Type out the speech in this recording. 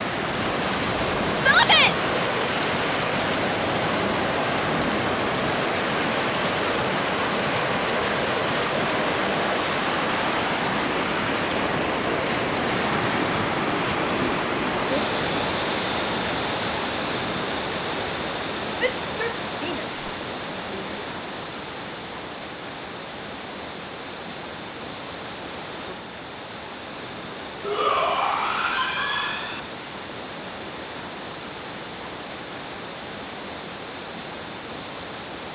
Stop it!